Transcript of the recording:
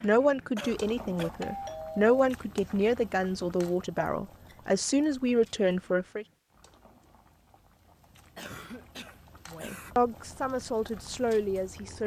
No one could do anything with her. No one could get near the guns or the water barrel. As soon as we returned for a fresh dog somersaulted slowly as he